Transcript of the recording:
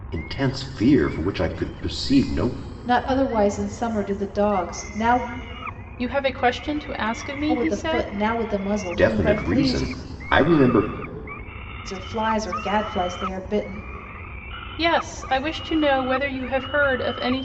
Intense fear for which I could perceive no... Not otherwise in summer do the dogs. Now... You have a question to ask of me, he said? Foot, now with the muzzle. Definite reason. I remember... Or flies or gadflies, they are bitten. Yes, I wish to know whether you have heard of any